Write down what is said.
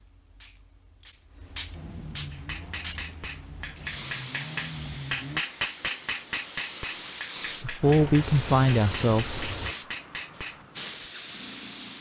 Before we can find ourselves,